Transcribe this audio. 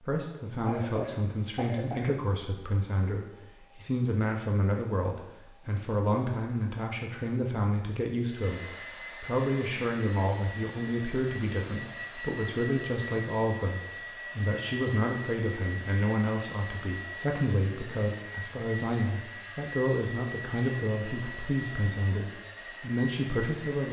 First, the family felt some constraint in intercourse with Prince Andrew. He seemed a man from another world, and for a long time Natásha trained the family to get used to him, proudly assuring them all that he only appeared to be different, but was really just like all of them, and that she was not afraid of him and no one else ought to be. Secondly, because, as far as I know, that girl is not the kind of girl who could please Prince Andrew. And then she perfectly